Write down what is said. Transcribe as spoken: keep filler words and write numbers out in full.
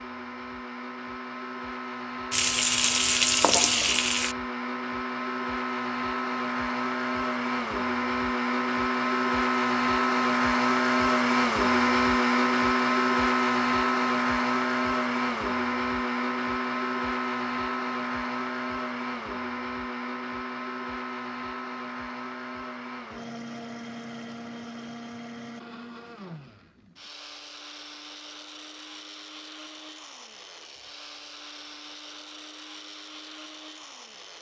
(no speech)